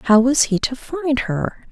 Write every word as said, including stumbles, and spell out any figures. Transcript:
How was he to find her?